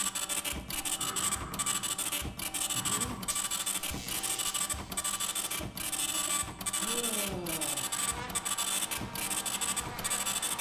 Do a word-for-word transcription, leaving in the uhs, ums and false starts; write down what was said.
(no speech)